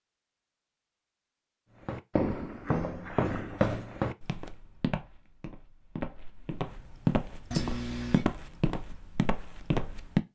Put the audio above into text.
(no speech)